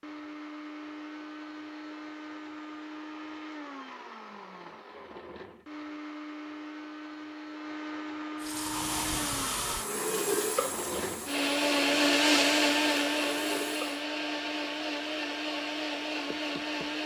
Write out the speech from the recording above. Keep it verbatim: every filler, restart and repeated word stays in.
(no speech)